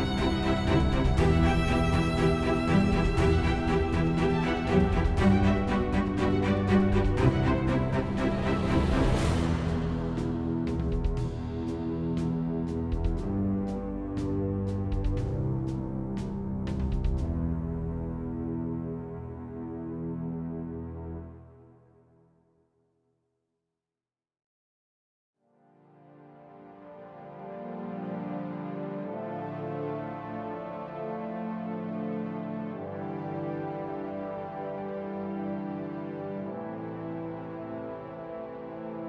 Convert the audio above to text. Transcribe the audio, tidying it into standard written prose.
(no speech)